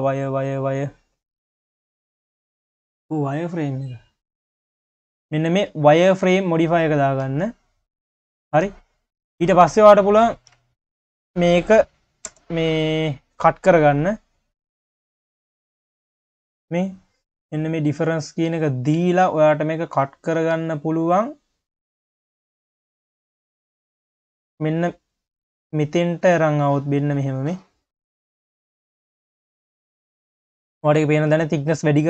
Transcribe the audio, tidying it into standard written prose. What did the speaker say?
wire frame එක මෙන්න මේ වයර් ෆ්‍රේම් මොඩිෆයි එක දාගන්න හරි ඊට පස්සේ ඔයාලට පුළුවන් මේක මේ කට් කරගන්න මේ එන්න මේ ඩිෆරන්ස් කියන එක දීලා ඔයාලට මේක කට් කරගන්න පුළුවන් මෙන්න මෙතෙන්ට අරන් આવොත් මෙන්න මෙහෙම මේ ඔයාලට පේන දැන thickness වැඩි